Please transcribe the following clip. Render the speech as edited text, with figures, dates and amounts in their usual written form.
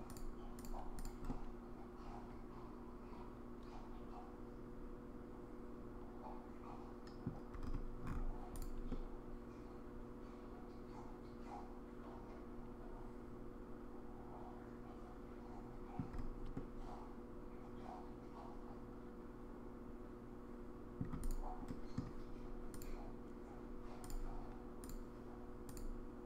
(no speech)